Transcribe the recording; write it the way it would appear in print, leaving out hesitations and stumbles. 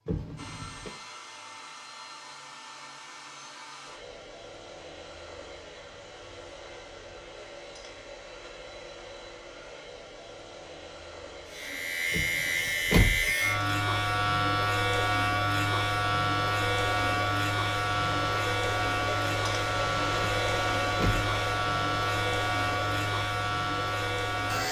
(no speech)